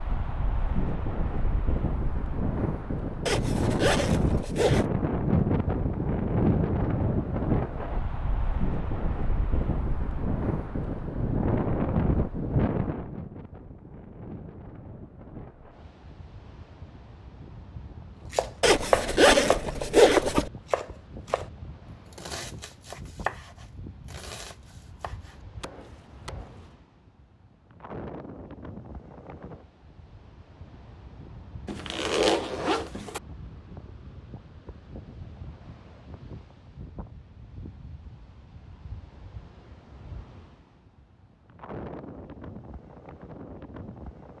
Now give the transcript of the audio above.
(no speech)